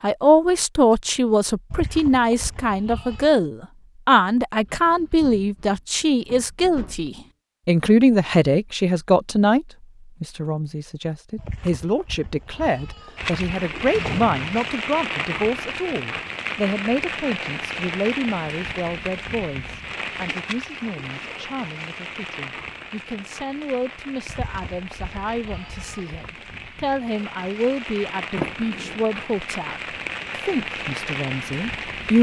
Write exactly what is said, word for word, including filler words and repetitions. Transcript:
I always thought she was a pretty nice kind of a girl, and I can't believe that she is guilty." "Including the headache she has got tonight?" Mister Romsey suggested. His lordship declared that he had a great mind not to grant the divorce at all. They had made acquaintance with Lady Myra's well-bred boys, and with Missus Norman's charming little Kitty. "You can send word to Mister Adams that I want to see him. Tell him I will be at the Beechwood Hotel." "Think, Mister Romsey, you